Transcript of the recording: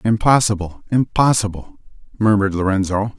"Impossible, impossible," murmured Lorenzo.